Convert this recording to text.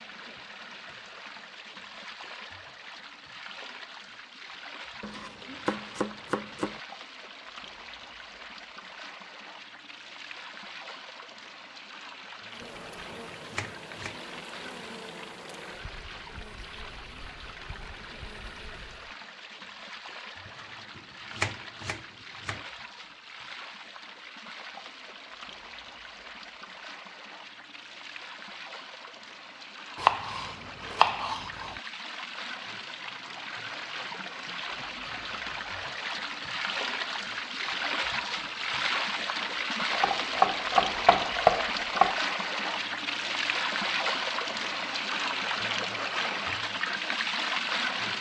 (no speech)